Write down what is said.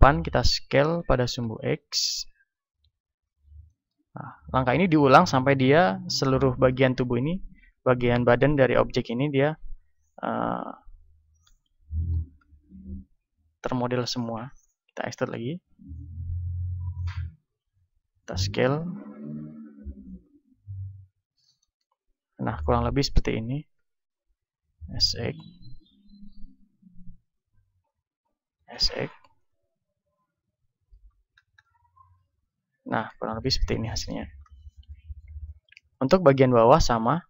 kita scale pada sumbu X. Nah, langkah ini diulang sampai dia seluruh bagian tubuh ini, bagian badan dari objek ini dia termodel semua. Kita extrude lagi. Kita scale. Nah, kurang lebih seperti ini. SX. Nah, kurang lebih seperti ini hasilnya. Untuk bagian bawah sama.